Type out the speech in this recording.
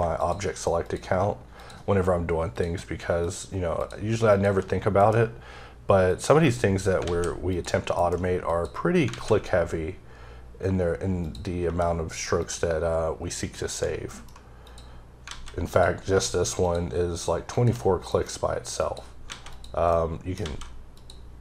my object select account whenever I'm doing things, because, you know, usually I never think about it, but some of these things that we attempt to automate are pretty click heavy in the amount of strokes that we seek to save. In fact, just this one is like 24 clicks by itself. You can